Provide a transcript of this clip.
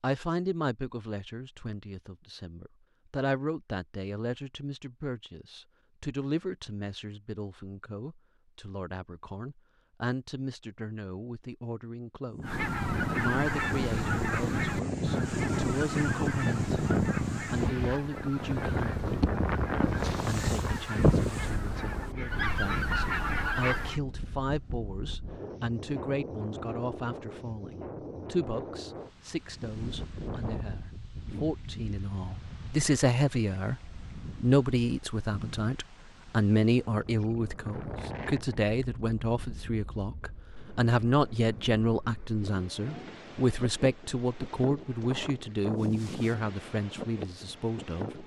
I find in my book of letters, 20th of December, that I wrote that day a letter to Mr. Burgess, to deliver to Messrs. Biddulph & Co., to Lord Abercorn, and to Mr. Durno, with the order enclosed. Admire the Creator of all His works, to us incomprehensible, and do all the good you can, and take the chance opportunity without mistake. I have killed 5 boars, and 2 great ones got off after falling. 2 bucks, 6 does, and a hare. 14 in all. This is a heavy hour. Nobody eats with appetite, and many are ill with colds. It's a day that went off at 3 o'clock, and have not yet General Acton's answer, with respect to what the court would wish you to do when you hear how the French fleet is disposed of.